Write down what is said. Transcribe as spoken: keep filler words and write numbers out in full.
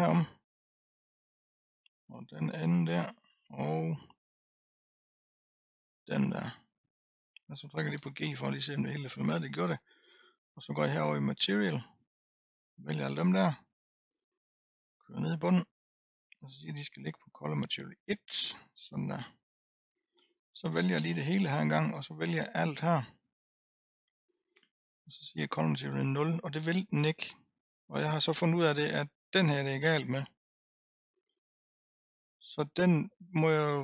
haben. Und dann Ende. Oh. Den der. Men så trykker jeg på G for at lige se om det hele følger med. Det gjorde det. Og så går jeg herover i Material. Vælger alle dem der. Kører ned i bunden. Og så siger, at de skal ligge på Color Material et. Sådan der. Så vælger jeg lige det hele her en gang. Og så vælger jeg alt her. Og så siger jeg Color Material nul. Og det vil den ikke. Og jeg har så fundet ud af det, at den her det er galt med. Så den må jeg